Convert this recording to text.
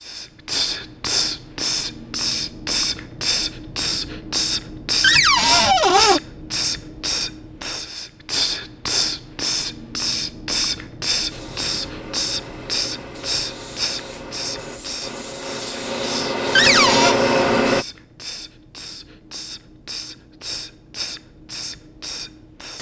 (no speech)